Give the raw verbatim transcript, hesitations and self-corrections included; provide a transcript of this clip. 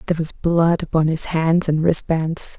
There was blood upon his hands and wristbands.